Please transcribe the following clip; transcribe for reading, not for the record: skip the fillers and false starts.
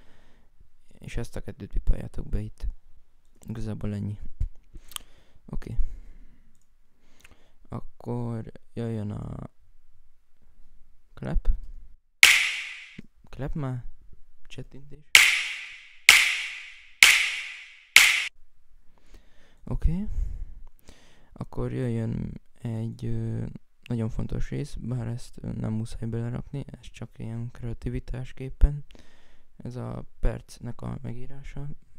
És ezt a kettőt pipáljátok be itt. Igazából ennyi. Oké. Akkor jöjjön a clap. Clap már. Csettintés. Oké. Akkor jöjjön egy nagyon fontos rész, bár ezt nem muszáj belerakni, ez csak ilyen kreativitásképpen. Ez a percnek a megírása.